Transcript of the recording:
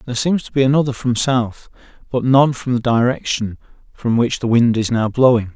There seems to be another from south, but none from the direction from which the wind is now blowing.